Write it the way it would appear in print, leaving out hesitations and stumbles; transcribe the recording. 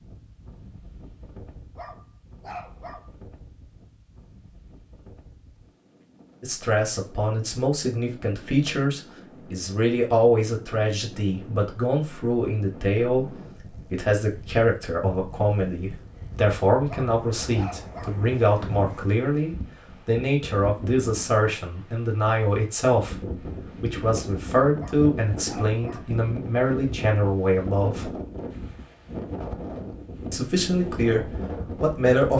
Stress upon its most significant features is really always a tragedy, but gone through in detail, it has the character of a comedy. Therefore, we can now proceed to bring out more clearly the nature of this assertion and denial itself, which was referred to and explained in a merely general way above. Sufficiently clear what manner of